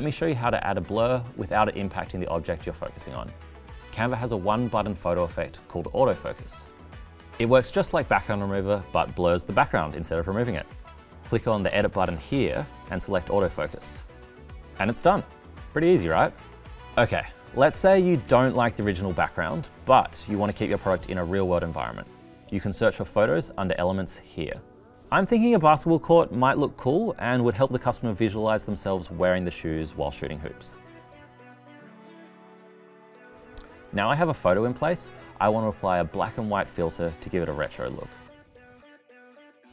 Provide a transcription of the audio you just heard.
Let me show you how to add a blur without it impacting the object you're focusing on. Canva has a one-button photo effect called autofocus. It works just like background remover, but blurs the background instead of removing it. Click on the edit button here and select autofocus. And it's done. Pretty easy, right? Okay, let's say you don't like the original background, but you want to keep your product in a real-world environment. You can search for photos under elements here. I'm thinking a basketball court might look cool and would help the customer visualize themselves wearing the shoes while shooting hoops. Now I have a photo in place, I want to apply a black and white filter to give it a retro look.